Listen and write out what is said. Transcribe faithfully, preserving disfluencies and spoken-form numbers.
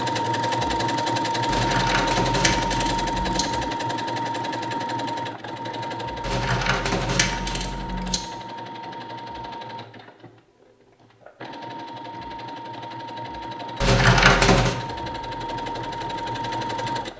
(no speech)